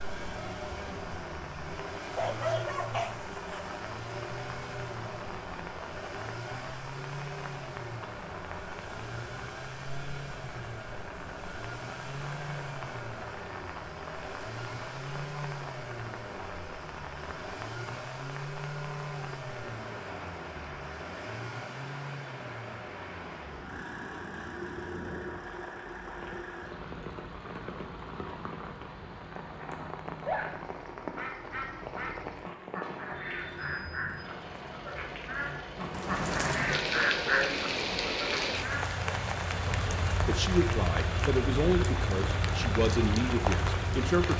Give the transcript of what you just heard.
She replied that it was only because she was in need of his. Interpret